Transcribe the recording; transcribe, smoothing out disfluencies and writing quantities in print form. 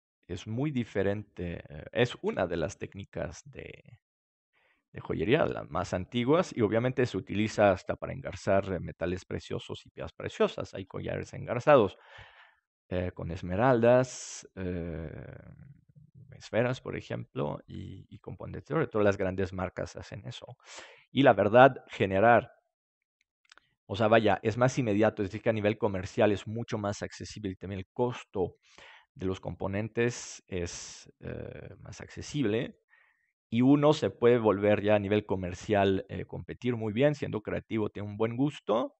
es muy diferente, es una de las técnicas de joyería, las más antiguas, y obviamente se utiliza hasta para engarzar metales preciosos y piedras preciosas. Hay collares engarzados con esmeraldas, esferas, por ejemplo, y componentes de oro. Todas las grandes marcas hacen eso. Y la verdad, o sea, vaya, es más inmediato, es decir, que a nivel comercial es mucho más accesible y también el costo de los componentes es más accesible. Y uno se puede volver ya a nivel comercial, competir muy bien, siendo creativo, tiene un buen gusto